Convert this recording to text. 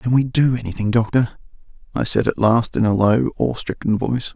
"Can we do anything, Doctor?" I said at last in a low, awe-stricken voice.